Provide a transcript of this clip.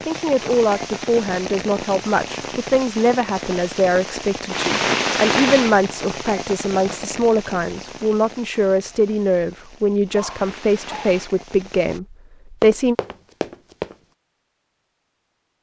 Thinking it all out beforehand does not help much, for things never happen as they are expected to, and even months of practice amongst the smaller kinds will not ensure a steady nerve when you just come face to face with big game. They seem